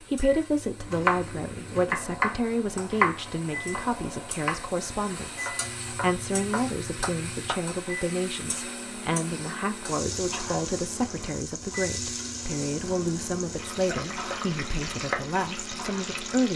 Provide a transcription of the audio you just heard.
He paid a visit to the library, where the secretary was engaged in making copies of Kara's correspondence, answering letters appealing for charitable donations, and in the half-words which fall to the secretaries of the great period will lose some of its later, he who painted at the last some of its earlier